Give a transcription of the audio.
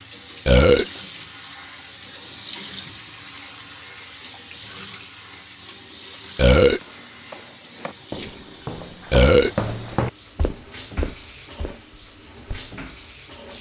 (no speech)